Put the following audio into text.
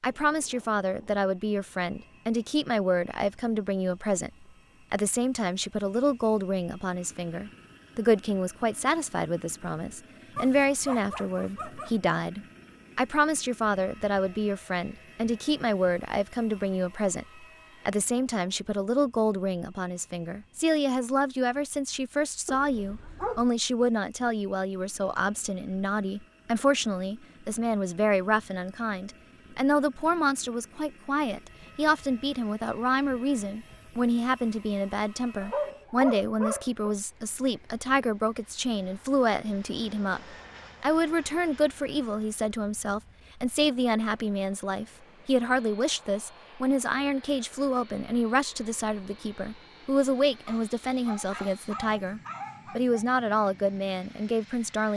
I promised your father that I would be your friend, and to keep my word, I have come to bring you a present." At the same time, she put a little gold ring upon his finger. The good king was quite satisfied with this promise, and very soon afterward, he died. "I promised your father that I would be your friend, and to keep my word, I have come to bring you a present." At the same time, she put a little gold ring upon his finger. "Celia has loved you ever since she first saw you, only she would not tell you while you were so obstinate and naughty." Unfortunately, this man was very rough and unkind, and though the poor monster was quite quiet, he often beat him without rhyme or reason when he happened to be in a bad temper. One day, when this keeper was asleep, a tiger broke its chain and flew at him to eat him up. "I would return good for evil," he said to himself, and save the unhappy man's life. He had hardly wished this when his iron cage flew open and he rushed to the side of the keeper, who was awake and was defending himself against the tiger. But he was not at all a good man and gave Prince Darling